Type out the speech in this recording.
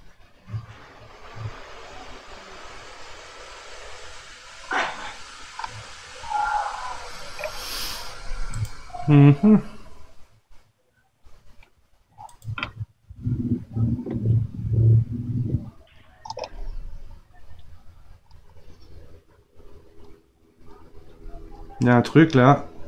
Il y a un truc là.